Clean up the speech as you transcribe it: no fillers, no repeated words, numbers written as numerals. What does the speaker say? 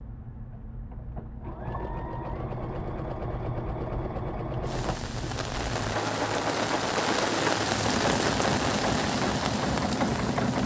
(no speech)